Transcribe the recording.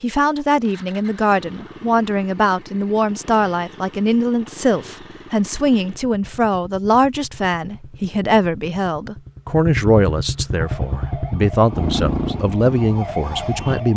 he found that evening in the garden, wandering about in the warm starlight like an indolent sylph, and swinging to and fro the largest fan he had ever beheld. Cornish royalists, therefore, bethought themselves of levying a force which might be